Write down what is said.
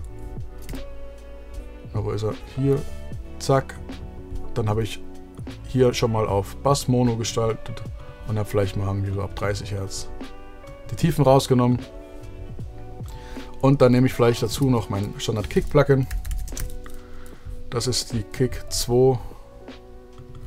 Na, wo ist er? Hier. Zack. Dann habe ich hier schon mal auf Bass Mono gestaltet und habe vielleicht mal irgendwie so ab 30 Hertz die Tiefen rausgenommen. Und dann nehme ich vielleicht dazu noch mein Standard Kick Plugin. Das ist die Kick 2